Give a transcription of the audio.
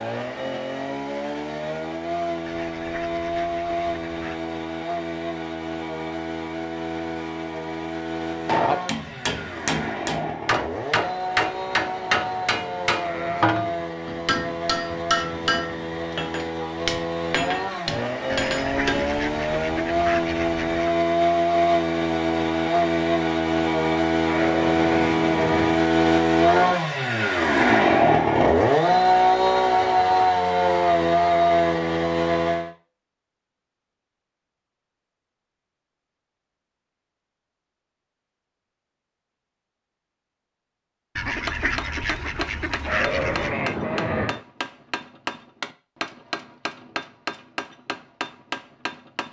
(no speech)